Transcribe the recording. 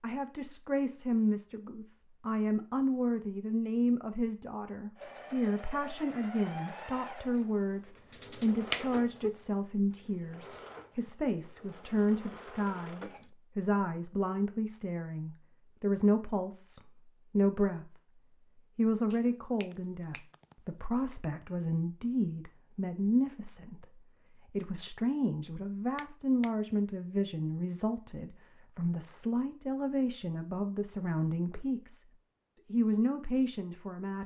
I have disgraced him, Mr. Booth. I am unworthy the name of his daughter." Here passion again stopped her words and discharged itself in tears. His face was turned to the sky, his eyes blindly staring. There was no pulse, no breath. He was already cold in death. The prospect was indeed magnificent. It was strange what a vast enlargement of vision resulted from the slight elevation above the surrounding peaks. He was no patient for a matter